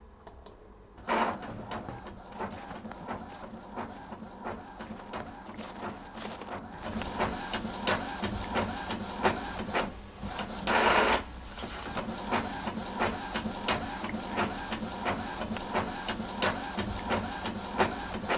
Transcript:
(no speech)